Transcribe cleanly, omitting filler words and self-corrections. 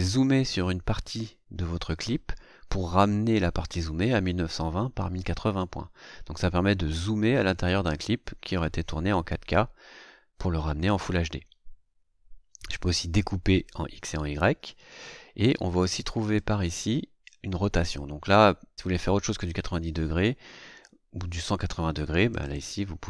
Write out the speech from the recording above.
zoomer sur une partie de votre clip pour ramener la partie zoomée à 1920 par 1080 points. Donc ça permet de zoomer à l'intérieur d'un clip qui aurait été tourné en 4K pour le ramener en Full HD. Je peux aussi découper en X et en Y, et on va aussi trouver par ici une rotation. Donc là, si vous voulez faire autre chose que du 90 degrés ou du 180 degrés, là ici vous pouvez